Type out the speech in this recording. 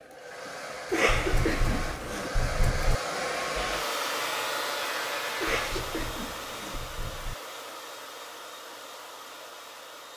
(no speech)